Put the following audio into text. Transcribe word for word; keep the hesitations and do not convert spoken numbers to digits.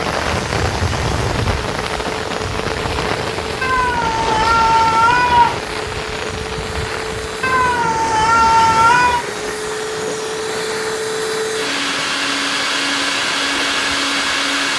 (no speech)